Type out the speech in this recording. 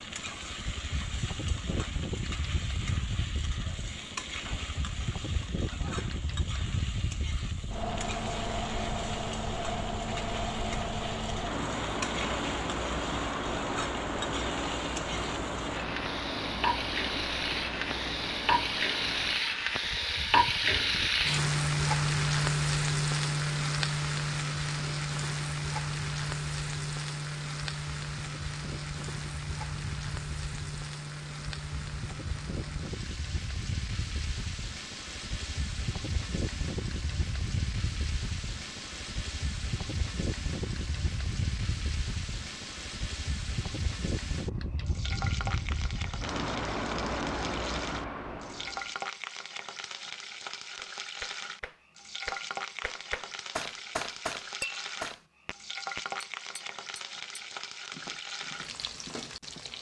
(no speech)